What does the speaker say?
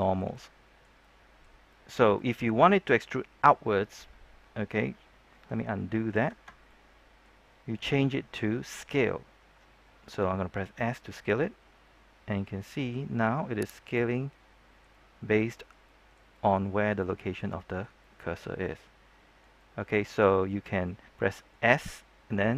normals. So if you want it to extrude outwards, okay, let me undo that. You change it to scale. So I'm going to press S to scale it, and you can see now it is scaling based on where the location of the cursor is. Okay, so you can press S and then